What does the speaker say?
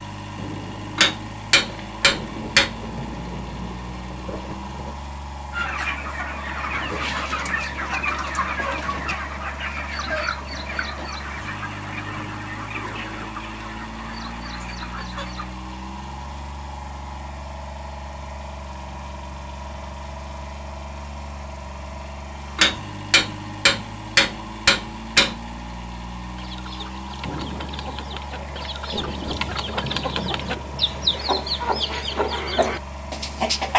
(no speech)